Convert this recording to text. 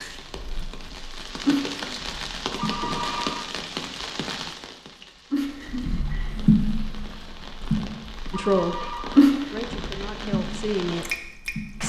Control. Rachel could not help seeing it.